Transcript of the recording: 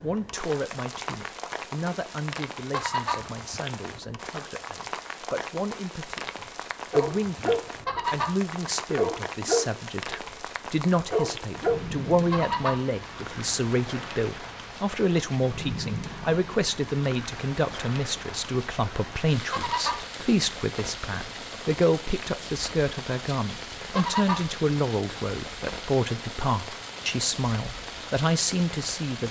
One tore at my tunic, another undid the lacings of my sandals and tugged at them, but one in particular, the wind-blower and moving spirit of this savage attack, did not hesitate to worry at my leg with his serrated bill. After a little more teasing, I requested the maid to conduct her mistress to a clump of plane trees. Pleased with this plan, the girl picked up the skirt of her garment and turned into a laurel grove that bordered the path. She smiled, but I seemed to see the